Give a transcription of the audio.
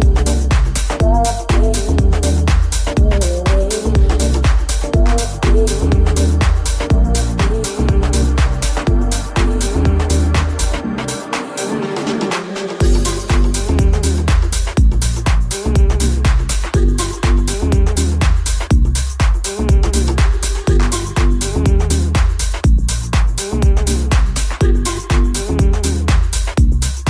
(no speech)